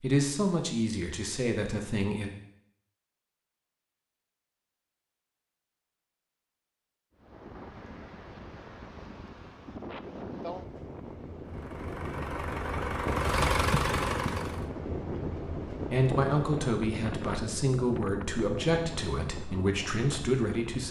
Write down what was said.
It is so much easier to say that a thing is. And my Uncle Toby had but a single word to object to it, in which Trim stood ready to say.